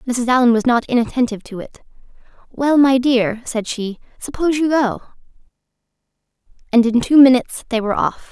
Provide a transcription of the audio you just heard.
Mrs. Allen was not inattentive to it. "Well, my dear," said she, "suppose you go." And in 2 minutes they were off.